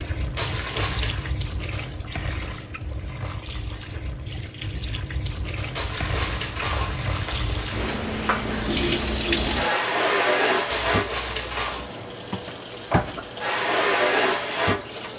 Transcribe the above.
(no speech)